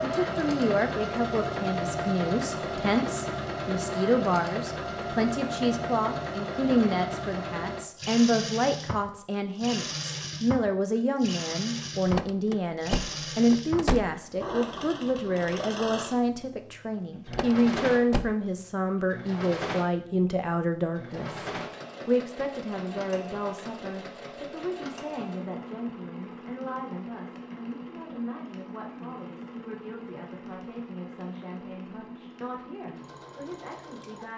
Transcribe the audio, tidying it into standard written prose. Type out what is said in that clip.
I took from New York a couple of canvas canoes, tents, mosquito bars, plenty of cheesecloth, including nets for the cats, and both light cots and hammocks. Miller was a young man, born in Indiana, and enthusiastic with good literary as well as scientific training. He returned from his somber eagle flight into outer darkness. We expected to have a very dull supper, but the witty sayings of that gentleman enlivened us, and we cannot imagine of what follies we were guilty at the partaking of some champagne punch. Not here, for His Excellency dined